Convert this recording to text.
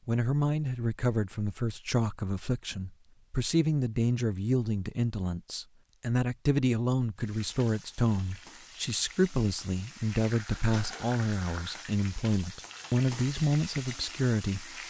When her mind had recovered from the first shock of affliction, perceiving the danger of yielding to indolence, and that activity alone could restore its tone, she scrupulously endeavored to pass all her hours in employment. One of these moments of obscurity